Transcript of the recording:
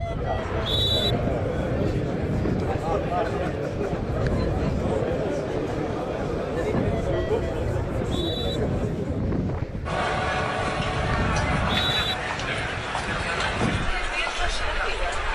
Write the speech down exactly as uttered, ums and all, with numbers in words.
(no speech)